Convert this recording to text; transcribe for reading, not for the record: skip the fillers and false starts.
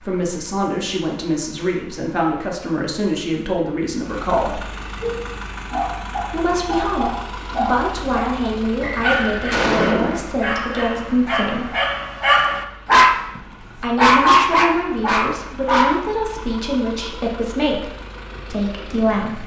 From Mrs. Saunders she went to Mrs. Reeves, and found the customer as soon as she had told the reason of her call. "You must be home, but while hanging you I admit that you are more silly to the girls concerned. I need not trouble my readers with a neat little speech in which it was made. Take the lamp.